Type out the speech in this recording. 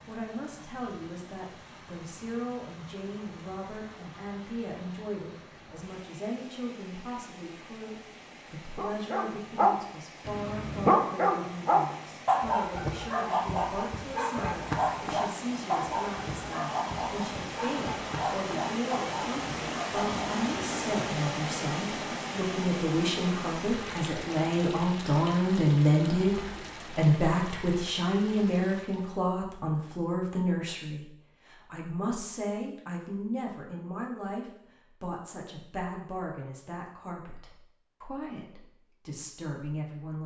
What I must tell you is that though Cyril and Jane and Robert and Anthea enjoyed it as much as any children possibly could, the pleasure of the dance was far, far greater than theirs. Mother will be sure to feel heartily smothered if she sees you as black as that, and she'll faint or be ill or something. Well, I must say, Mother said, looking at the wishing carpet as it lay all darned and mended and backed with shiny American cloth on the floor of the nursery, I must say I've never in my life bought such a bad bargain as that carpet. Quiet, disturbing everyone